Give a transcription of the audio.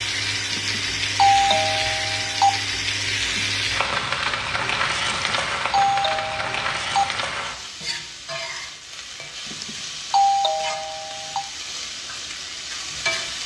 (no speech)